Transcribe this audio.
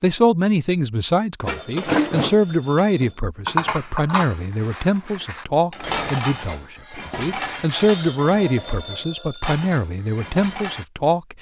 They sold many things besides coffee and served a variety of purposes, but primarily they were temples of talk and good fellowship. And served a variety of purposes, but primarily they were temples of talk